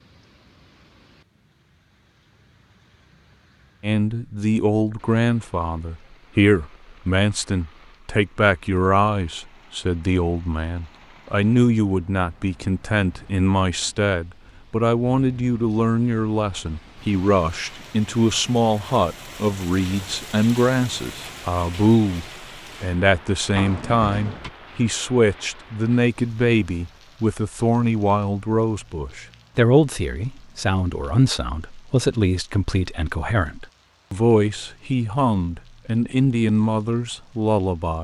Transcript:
And the old grandfather. "Here, Manston, take back your eyes," said the old man. "I knew you would not be content in my stead, but I wanted you to learn your lesson." He rushed into a small hut of reeds and grasses. Abu! And at the same time, he switched the naked baby with a thorny wild rose bush. Their old theory, sound or unsound, was at least complete and coherent. Voice, he hummed an Indian mother's lullaby.